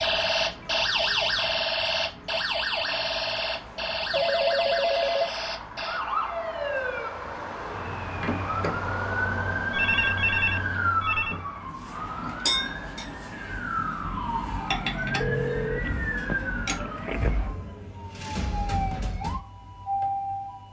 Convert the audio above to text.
(no speech)